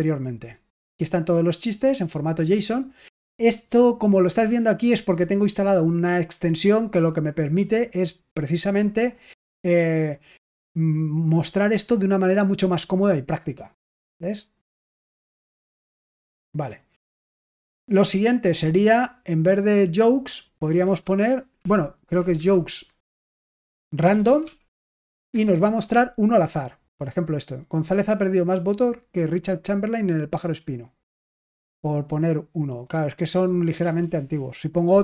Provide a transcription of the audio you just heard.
anteriormente. Aquí están todos los chistes en formato JSON. Esto, como lo estás viendo aquí, es porque tengo instalado una extensión que lo que me permite es precisamente mostrar esto de una manera mucho más cómoda y práctica. ¿Ves? Vale. Lo siguiente sería, en vez de jokes, podríamos poner, bueno, creo que es jokes random y nos va a mostrar uno al azar. Por ejemplo esto, González ha perdido más votos que Richard Chamberlain en El pájaro espino. Por poner uno. Claro, es que son ligeramente antiguos. Si pongo